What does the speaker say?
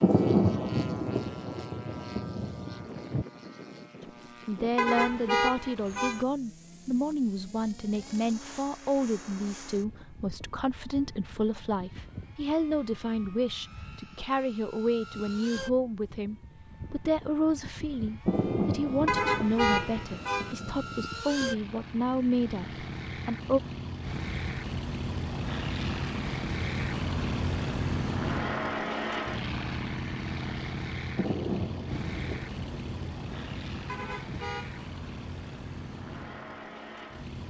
They learned that the party had already gone. The morning was one to make men far older than these two most confident and full of life. He held no defined wish to carry her away to a new home with him, but there arose a feeling that he wanted to know her better. His thought was only what now made up an